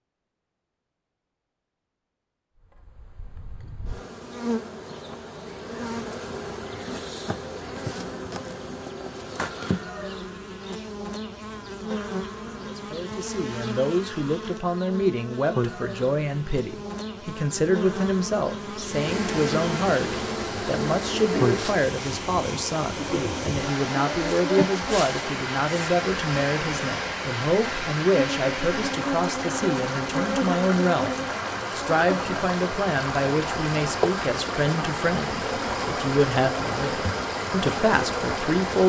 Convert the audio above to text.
And those who looked upon their meeting wept for joy and pity. He considered within himself, saying to his own heart, that much should be required of his father's son, and that he would not be worthy of his blood if he did not endeavor to merit his name. In hope and wish I purpose to cross the sea and return to my own realm, strive to find a plan by which we may speak as friend to friend, if you would have me live, to fast for 3 full